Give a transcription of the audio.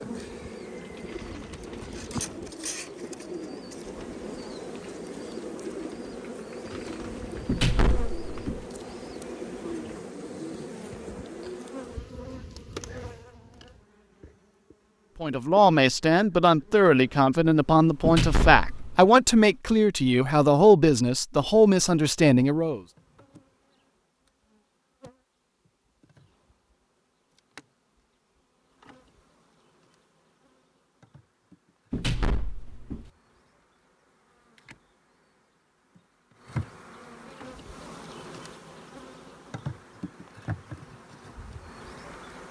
Point of law may stand, but I'm thoroughly confident upon the point of fact. I want to make clear to you how the whole business, the whole misunderstanding arose.